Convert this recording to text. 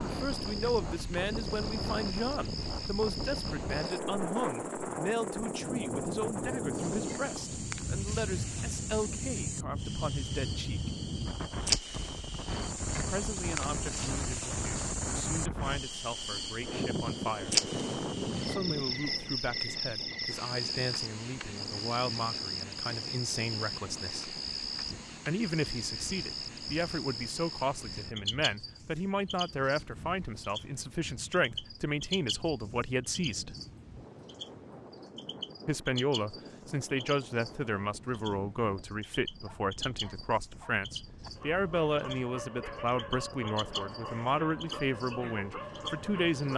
The first we know of this man is when we find Jean, the most desperate bandit unhung, nailed to a tree with his own dagger through his breast, and the letters SLK carved upon his dead cheek. Presently an object moved into view, soon to find itself for a great ship on fire. Suddenly Leloup threw back his head, his eyes dancing and leaping with a wild mockery and a kind of insane recklessness. And even if he succeeded, the effort would be so costly to him in men that he might not thereafter find himself in sufficient strength to maintain his hold of what he had seized. Hispaniola, since they judged that thither must Rivarol go to refit before attempting to cross to France, the Arabella and the Elizabeth plowed briskly northward with a moderately favorable wind for 2 days and